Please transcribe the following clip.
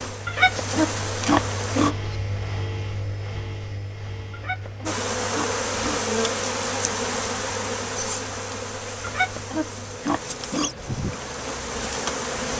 (no speech)